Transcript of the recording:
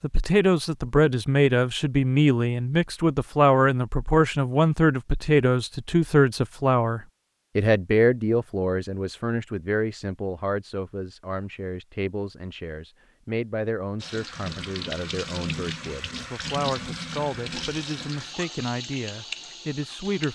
The potatoes that the bread is made of should be mealy and mixed with the flour in the proportion of 1/3 of potatoes to 2/3 of flour. It had bare deal floors and was furnished with very simple hard sofas, armchairs, tables, and chairs, made by their own serf carpenters out of their own birch wood. For flour to scald it, but it is a mistaken idea. It is sweeter